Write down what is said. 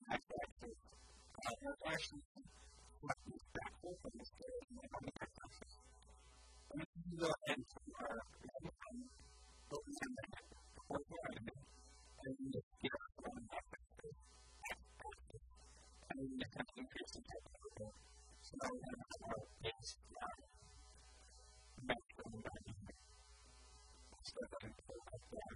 actually practical for this period and having our practice. And if you go ahead to our focus on that before the item, and you just get our phone off that space, and then you kind of increase the type of people. So now we have our base back from the body. Let's go ahead and pull that down.